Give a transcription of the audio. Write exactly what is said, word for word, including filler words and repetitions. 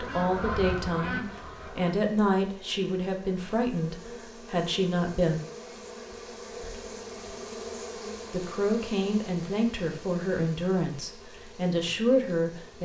all the daytime, and at night she would have been frightened had she not been. The Crow came and thanked her for her endurance, and assured her that